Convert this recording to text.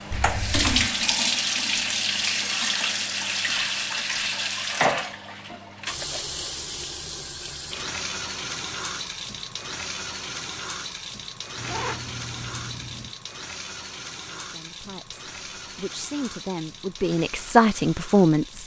Down the pipes, which seemed to them would be an exciting performance.